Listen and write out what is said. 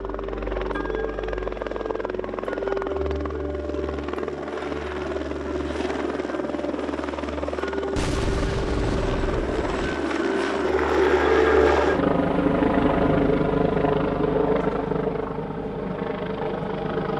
(no speech)